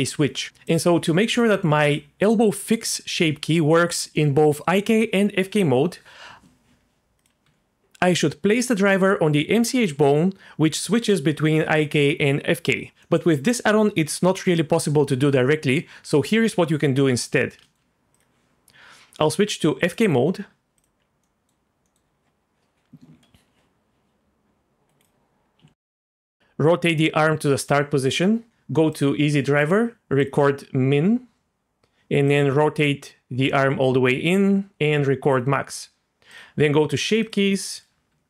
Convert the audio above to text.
switch. And so to make sure that my elbow fix shape key works in both IK and FK mode, I should place the driver on the MCH bone, which switches between IK and FK. But with this add-on, it's not really possible to do directly, so here is what you can do instead. I'll switch to FK mode. Rotate the arm to the start position, go to Easy Driver, record min, and then rotate the arm all the way in and record max. Then go to Shape Keys,